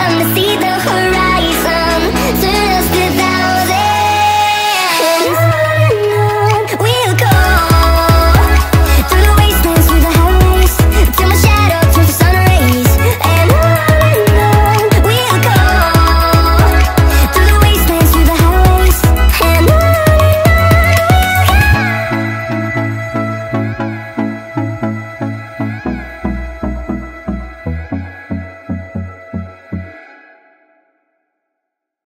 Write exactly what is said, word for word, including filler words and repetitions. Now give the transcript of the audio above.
see the horizon, turn us to thousands. We'll go through the wastelands, through the highways, till my shadow turns to sun rays. And on and on we'll go through the wastelands, through the highways, and on and on we'll go.